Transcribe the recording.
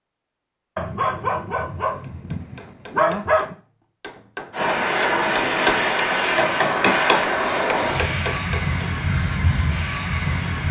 Bueno,